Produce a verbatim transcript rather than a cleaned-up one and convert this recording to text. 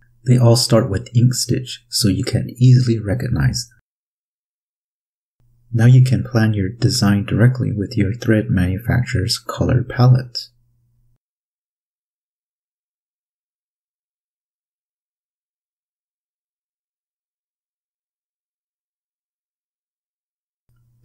They all start with Inkstitch, so you can easily recognize them. Now you can plan your design directly with your thread manufacturer's color palette.